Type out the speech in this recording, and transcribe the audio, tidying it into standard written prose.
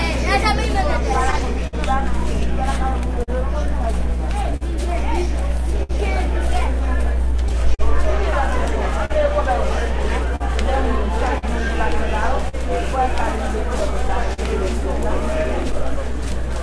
(no speech)